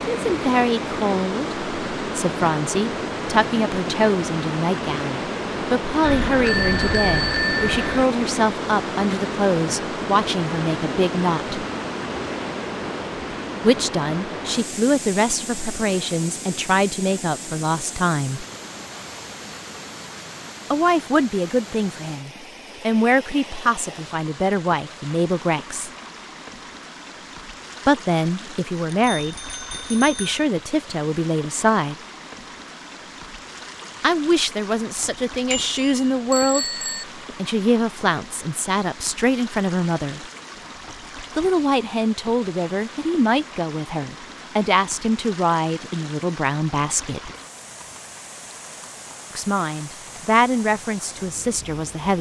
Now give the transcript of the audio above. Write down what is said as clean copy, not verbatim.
"Isn't very cold," said Phronsie, tucking up her toes under the nightgown. But Polly hurried her into bed, where she curled herself up under the clothes, watching her make a big knot. Which done, she flew at the rest of her preparations and tried to make up for lost time. A wife would be a good thing for him, and where could he possibly find a better wife than Mabel Grex? But then, if he were married, he might be sure that Tifto would be laid aside. "I wish there wasn't such a thing as shoes in the world," and she gave a flounce and sat up straight in front of her mother. The little white hen told the river that he might go with her, and asked him to ride in the little brown basket. Mind, that in reference to his sister was the heavy